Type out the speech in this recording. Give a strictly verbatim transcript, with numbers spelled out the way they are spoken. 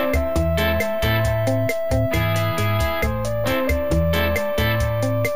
(no speech)